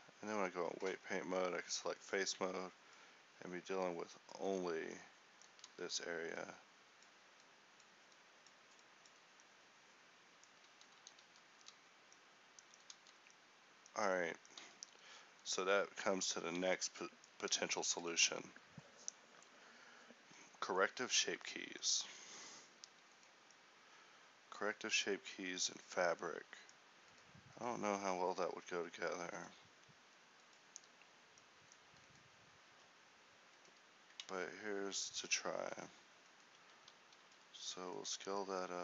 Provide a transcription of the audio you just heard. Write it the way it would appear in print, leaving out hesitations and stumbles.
And then when I go in weight paint mode, I can select face mode and be dealing with only this area. Alright, so that comes to the next potential solution. Corrective shape keys. Corrective shape keys and fabric. I don't know how well that would go together. But here's to try. So we'll scale that up.